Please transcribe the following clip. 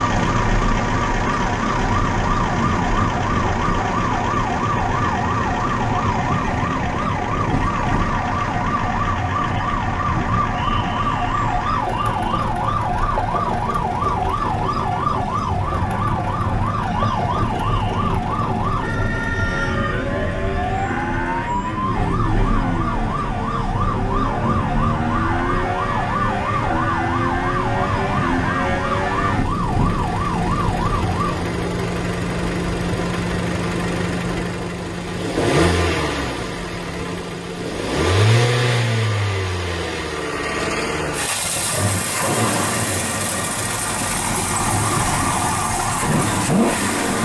(no speech)